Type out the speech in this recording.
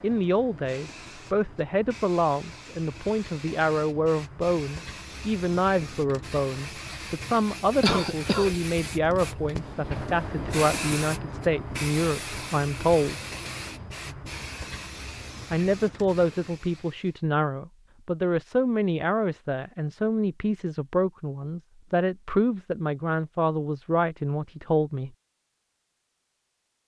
In the old days, both the head of the lance and the point of the arrow were of bone. Even knives were of bone. But some other people surely made the arrow points that are scattered throughout the United States and Europe, I am told. I never saw those little people shoot an arrow, but there are so many arrows there and so many pieces of broken ones that it proves that my grandfather was right in what he told me.